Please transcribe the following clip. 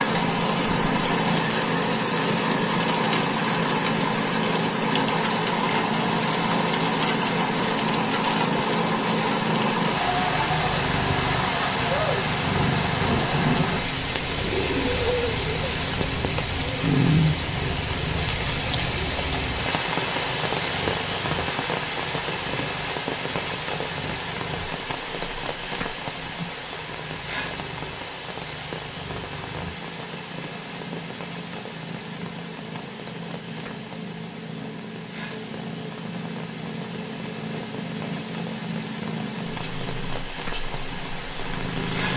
(no speech)